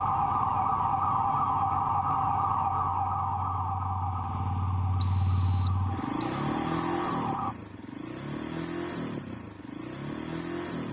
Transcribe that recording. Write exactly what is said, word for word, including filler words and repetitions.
(no speech)